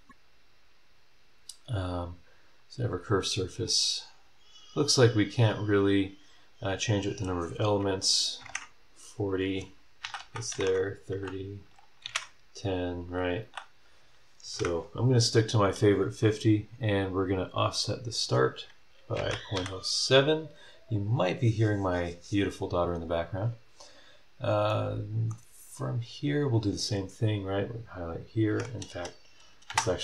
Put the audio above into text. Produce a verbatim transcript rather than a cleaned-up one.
Um, so we have our curved surface. Looks like we can't really uh, change it the number of elements. forty is there, thirty, ten, right? So I'm going to stick to my favorite fifty, and we're going to offset the start by zero point zero seven. You might be hearing my beautiful daughter in the background. Uh, from here, we'll do the same thing, right? We'll highlight here. In fact, it's actually